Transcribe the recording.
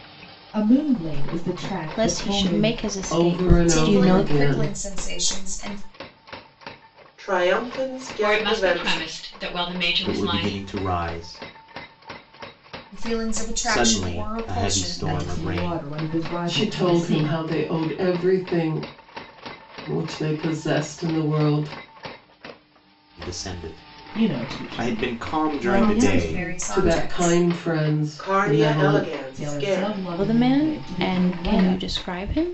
A moonblade is the track. Lest he should make his escape. Did you know prickling sensations and triumphance? Or it must be premised that while the Major was lying, beginning to rise. The feelings of attraction suddenly, or repulsion. A heavy storm of rain. She told him how they owed everything which they possessed in the world. He descended. You know, I had been calm during the day. To that kind friends. Cardia elegans. Well, the man, and can you describe him?